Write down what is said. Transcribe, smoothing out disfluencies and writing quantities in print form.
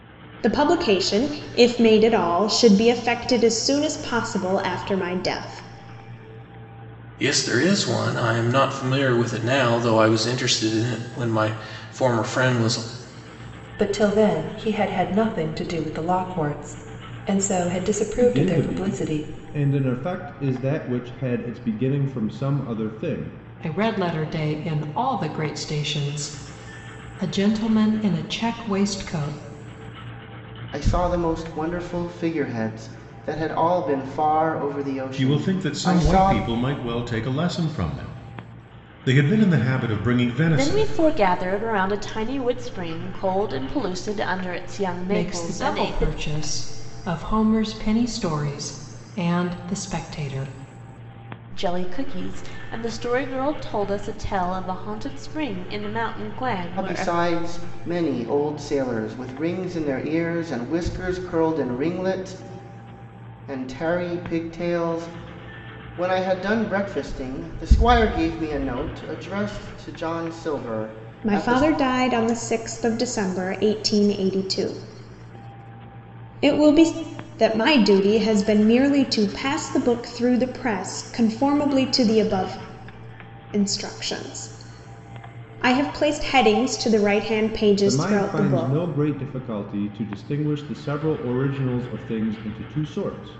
The publication, if made at all, should be effected as soon as possible after my death. Yes, there is one. I am not familiar with it now, though I was interested in it when my former friend was... But till then, he had had nothing to do with the Lockhorns, and so had disapproved of their publicity. And in effect is that which had its beginning from some other thing. A red-letter day in all the great stations. A gentleman in a check waistcoat. I saw the most wonderful figureheads that had all been far over the ocean. You will think that some white people might well take a lesson from them. They had been in the habit of bringing venison. Then we foregathered around a tiny wood spring, cold and pellucid under its young maples. Makes the double purchase of Homer's Penny Stories and The Spectator. Jelly cookies, and the story girl told us a tale of a haunted spring in the mountain glen. Besides, many old sailors with rings in their ears and whiskers curled in ringlets and tarry pigtails. When I had done breakfasting, the squire gave me a note addressed to John Silver. My father died on the 6th of December, 1882. It will be that my duty has been merely to pass the book through the press conformably to the above instructions. I have placed headings to the right-hand pages throughout the book. The mind finds no great difficulty to distinguish the several originals of things into two sorts.